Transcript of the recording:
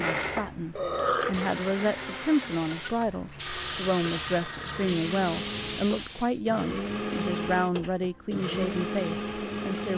of satin, and had rosettes of crimson on his bridle. Jerome was dressed extremely well, and looked quite young, with his round, ruddy, clean-shaven face and clear